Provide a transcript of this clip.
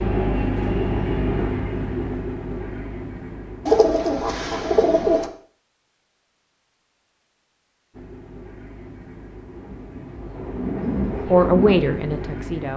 Or a waiter in a tuxedo.